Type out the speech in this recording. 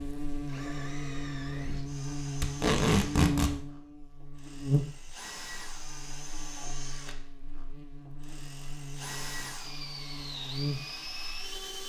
(no speech)